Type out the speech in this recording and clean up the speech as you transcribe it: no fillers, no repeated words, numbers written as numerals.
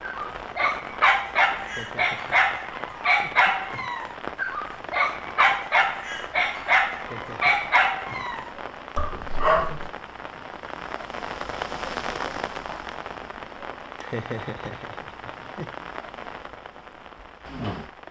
(no speech)